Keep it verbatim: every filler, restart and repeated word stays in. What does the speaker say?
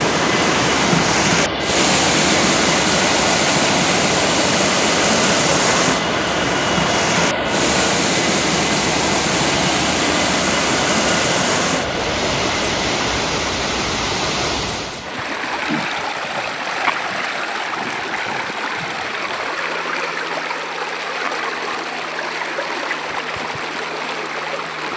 (no speech)